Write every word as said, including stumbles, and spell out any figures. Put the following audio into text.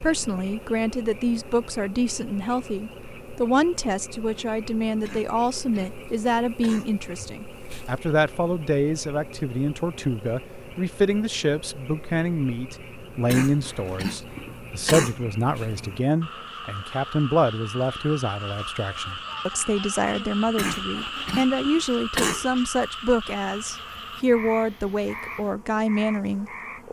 Personally, granted that these books are decent and healthy, the one test to which I demand that they all submit is that of being interesting. After that followed days of activity in Tortuga, refitting the ships, book-canning meat, laying in stores. The subject was not raised again, and Captain Blood was left to his idle abstraction. Books they desired their mother to read, and I usually took some such book as Here Ward the Wake, or Guy Mannering,